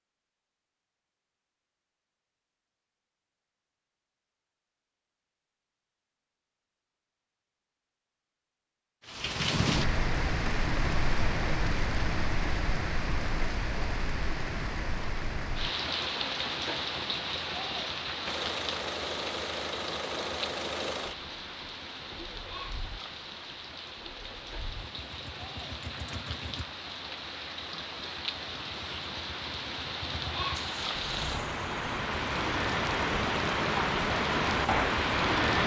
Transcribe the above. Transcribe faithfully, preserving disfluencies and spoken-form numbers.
(no speech)